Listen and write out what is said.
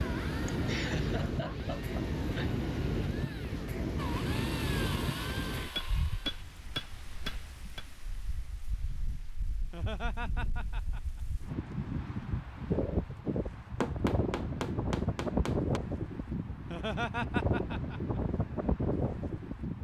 (no speech)